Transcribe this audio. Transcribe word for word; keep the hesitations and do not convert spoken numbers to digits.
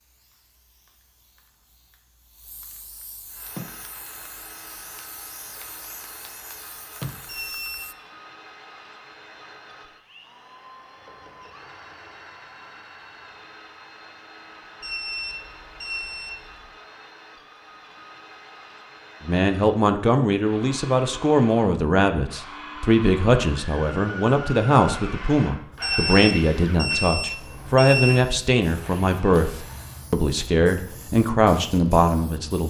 Man helped Montgomery to release about a score more of the rabbits. Three big hutches, however, went up to the house with the puma. The brandy I did not touch, for I have been an abstainer from my birth, horribly scared, and crouched in the bottom of its little